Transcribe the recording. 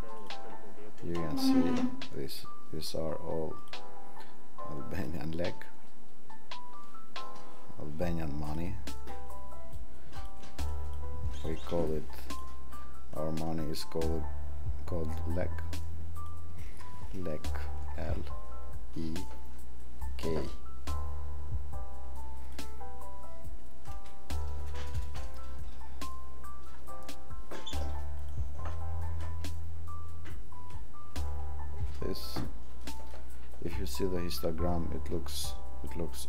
You can see these are all Albanian lek, Albanian money. We call it, our money is called lek, L-E-K. This, if you see the histogram, it looks